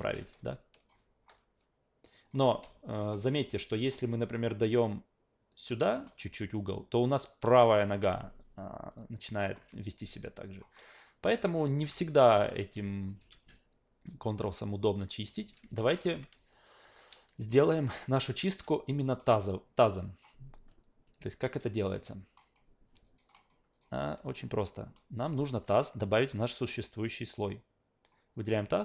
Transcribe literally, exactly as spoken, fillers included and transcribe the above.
отправить, да. Но э, заметьте, что если мы, например, даем сюда чуть-чуть угол, то у нас правая нога э, начинает вести себя так же. Поэтому не всегда этим Ctrl-сом удобно чистить. Давайте сделаем нашу чистку именно тазом. тазом. То есть как это делается? А, очень просто. Нам нужно таз добавить в наш существующий слой. Выделяем таз.